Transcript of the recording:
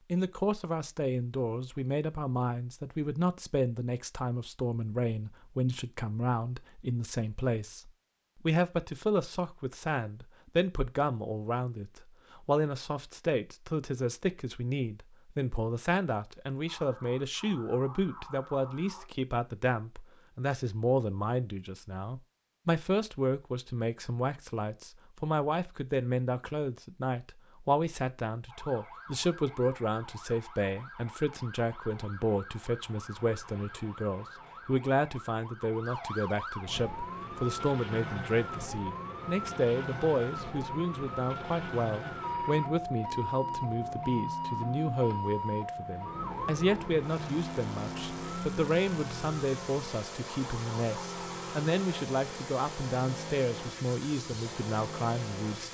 In the course of our stay indoors we made up our minds that we would not spend the next time of storm and rain, when it should come round, in the same place. We have but to fill a sock with sand, then put gum all round it, while in a soft state, till it is as thick as we need, then pour the sand out, and we shall have made a shoe or a boot that will at least keep out the damp, and that is more than mine do just now. My first work was to make some wax lights, for my wife could then mend our clothes at night. While we sat down to talk, the ship was brought round to Safe Bay, and Fritz and Jack went on board to fetch Mrs. West and her 2 girls, who were glad to find that they were not to go back to the ship, for the storm had made them dread the sea. Next day the boys, whose wounds were now quite well, went with me to help to move the bees to the new home we had made for them. As yet we had not used them much, but the rain would some day force us to keep in the nest, and then we should like to go up and down stairs with more ease than we could now climb the rude